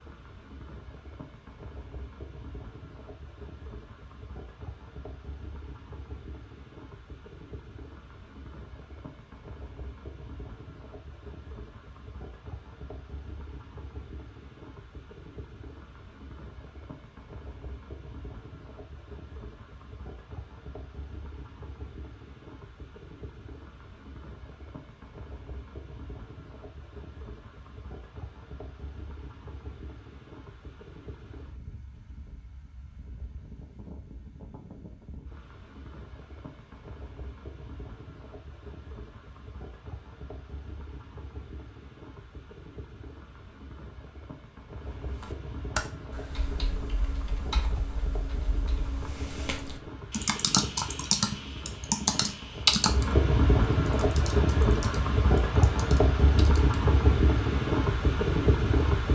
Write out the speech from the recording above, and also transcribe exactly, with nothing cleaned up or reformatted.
(no speech)